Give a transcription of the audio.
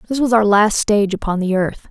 This was our last stage upon the earth.